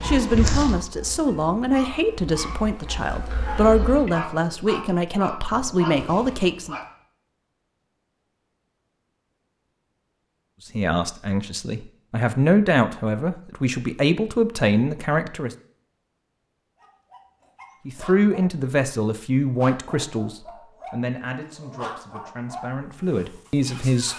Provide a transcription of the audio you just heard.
She has been promised it so long, and I hate to disappoint the child. But our girl left last week, and I cannot possibly make all the cakes. He asked anxiously. I have no doubt, however, that we shall be able to obtain the characteristics. He threw into the vessel a few white crystals, and then added some drops of a transparent fluid. These of his